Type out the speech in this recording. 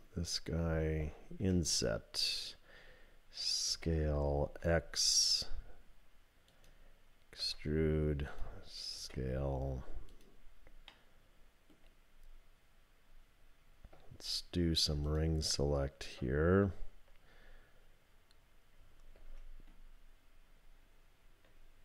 this guy inset scale X, extrude scale. Let's do some ring select here.